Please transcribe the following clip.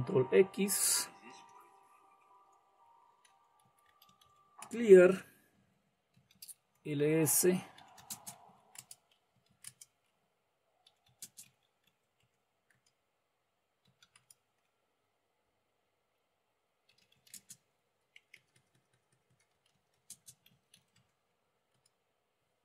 control X, clear ls,